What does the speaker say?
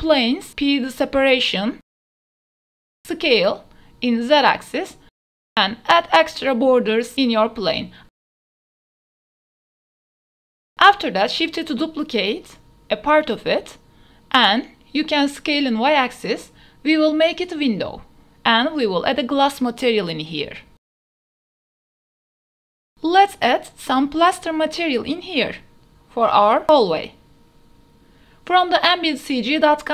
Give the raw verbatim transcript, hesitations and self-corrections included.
planes, P the separation, scale in z-axis, and add extra borders in your plane. After that, shift it to duplicate a part of it, and you can scale in y-axis. We will make it a window, and we will add a glass material in here. Let's add some plaster material in here for our hallway. From the ambient c g dot com